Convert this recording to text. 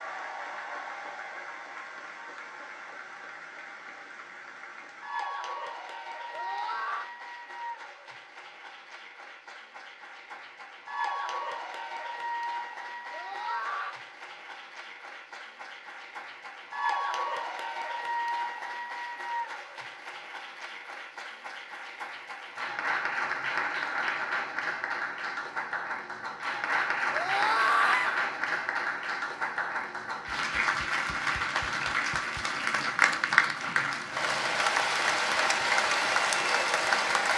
(no speech)